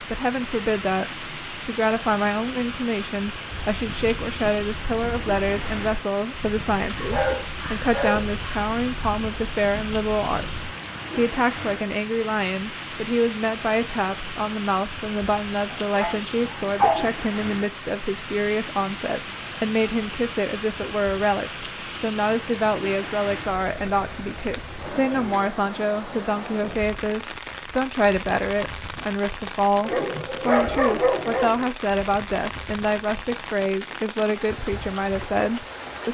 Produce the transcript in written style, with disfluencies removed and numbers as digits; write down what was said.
but heaven forbid that, to gratify my own inclination, I should shake or shatter this pillar of letters and vessel of the sciences, and cut down this towering palm of the fair and liberal arts." He attacked like an angry lion, but he was met by a tap on the mouth from the button of the licentiate's sword that checked him in the midst of his furious onset, and made him kiss it as if it were a relic, though not as devoutly as relics are and ought to be kissed. "Say no more, Sancho," said Don Quixote at this; "don't try to better it, and risk a fall; for in truth what thou hast said about death, in thy rustic phrase, is what a good preacher might have said.